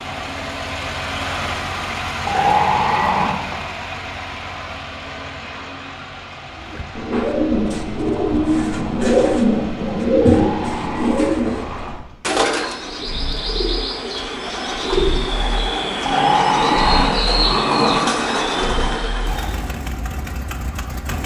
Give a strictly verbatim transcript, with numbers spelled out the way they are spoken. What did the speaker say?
(no speech)